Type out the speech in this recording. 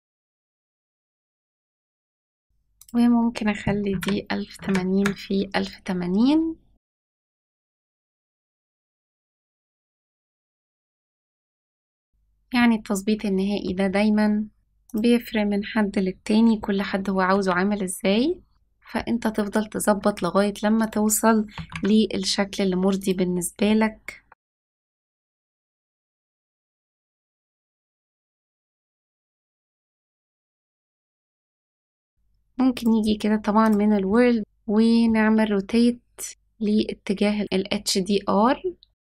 وممكن أخلي دي 1080 في 1080. يعني التظبيط النهائي ده دايما بيفرق من حد للتاني، كل حد هو عاوزه عامل ازاي، فانت تفضل تظبط لغاية لما توصل للشكل اللي مرضي بالنسبة لك. ممكن يجي كده طبعا من الورلد ونعمل روتيت لاتجاه ال HDR